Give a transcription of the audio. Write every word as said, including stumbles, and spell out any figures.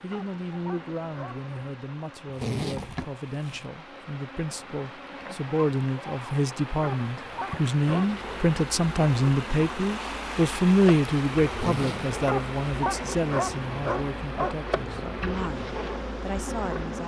He did not even look round when he heard the mutter of the word "providential" from the principal subordinate of his department, whose name, printed sometimes in the papers, was familiar to the great public as that of one of its zealous and hard-working protectors. Why? But I saw it in his